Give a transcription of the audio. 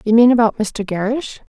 You mean about Mr. Garish?